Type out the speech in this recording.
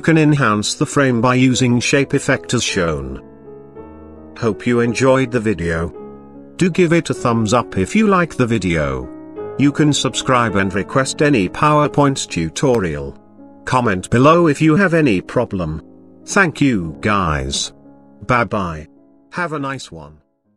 You can enhance the frame by using shape effect as shown. Hope you enjoyed the video. Do give it a thumbs up if you like the video. You can subscribe and request any PowerPoint tutorial. Comment below if you have any problem. Thank you guys. Bye bye. Have a nice one.